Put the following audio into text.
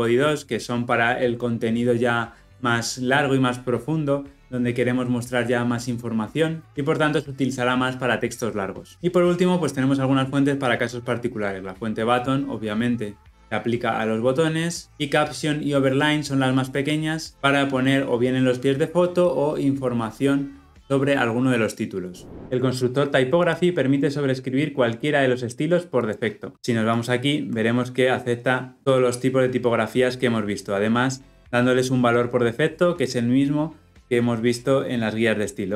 2, que son para el contenido ya más largo y más profundo, donde queremos mostrar ya más información y por tanto se utilizará más para textos largos. Y por último, pues tenemos algunas fuentes para casos particulares. La fuente button, obviamente, se aplica a los botones, y caption y overline son las más pequeñas para poner o bien en los pies de foto o información sobre alguno de los títulos. El constructor Typography permite sobreescribir cualquiera de los estilos por defecto. Si nos vamos aquí, veremos que acepta todos los tipos de tipografías que hemos visto, además dándoles un valor por defecto que es el mismo que hemos visto en las guías de estilo.